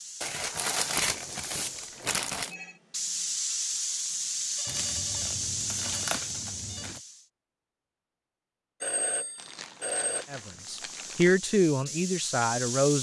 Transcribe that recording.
Here too, on either side, arose